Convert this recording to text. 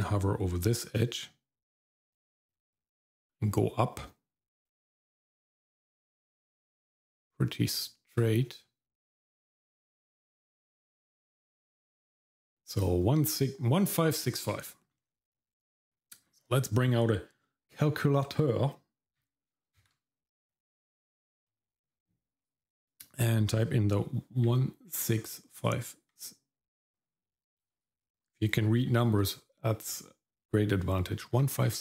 hover over this edge and go up pretty straight. So 1565. Let's bring out a calculator and type in the 165. You can read numbers, that's great advantage. 156.